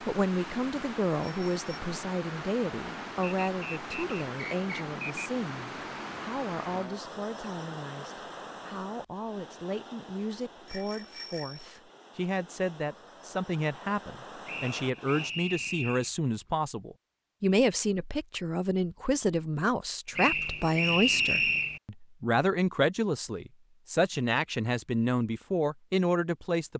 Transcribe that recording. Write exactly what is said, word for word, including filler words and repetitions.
But when we come to the girl who is the presiding deity, or rather the tutelary angel of the scene, how are all discords harmonized? How all its latent music poured forth? She had said that something had happened, and she had urged me to see her as soon as possible. You may have seen a picture of an inquisitive mouse trapped by an oyster. Rather incredulously. Such an action has been known before in order to place the